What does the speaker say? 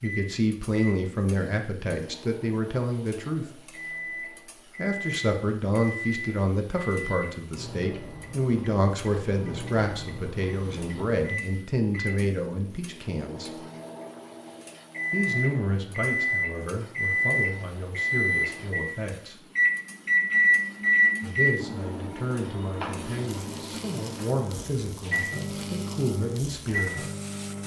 You could see plainly from their appetites that they were telling the truth. After supper, Don feasted on the tougher parts of the steak, and we dogs were fed the scraps of potatoes and bread in tinned tomato and peach cans. These numerous bites, however, were followed by no serious ill effects. This I returned to my companions, somewhat warmer physically, but cooler in spirit.